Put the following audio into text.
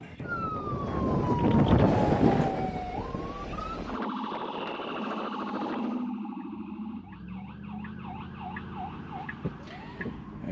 (no speech)